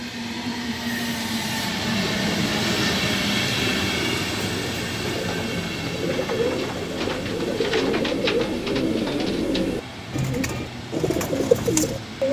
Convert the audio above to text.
(no speech)